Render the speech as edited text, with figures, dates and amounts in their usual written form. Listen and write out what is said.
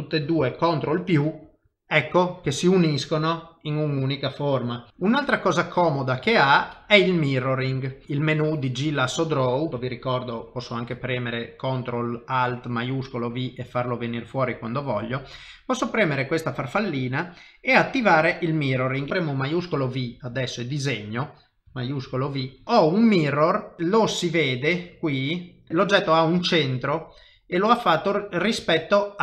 tutte e due CTRL+, ecco che si uniscono in un'unica forma. Un'altra cosa comoda che ha è il mirroring, il menu di G-Lasso Draw. Vi ricordo, posso anche premere CTRL ALT maiuscolo V e farlo venire fuori quando voglio. Posso premere questa farfallina e attivare il mirroring. Premo maiuscolo V adesso e disegno, maiuscolo V, ho un mirror, lo si vede qui, l'oggetto ha un centro e lo ha fatto rispetto